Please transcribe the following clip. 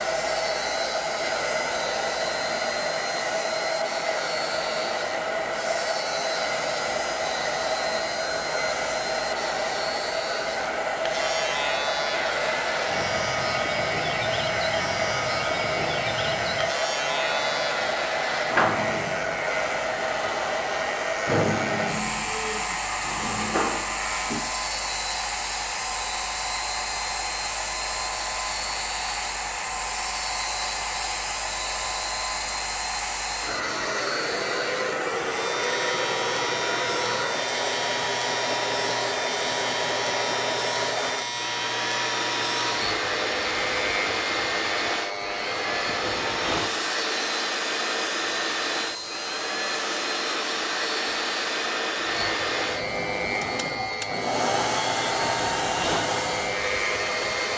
(no speech)